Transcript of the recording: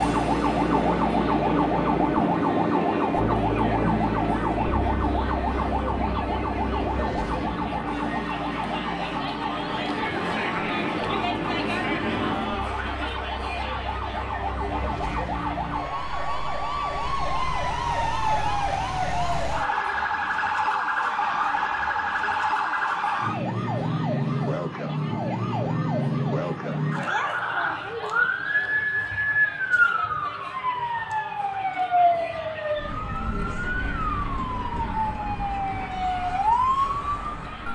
(no speech)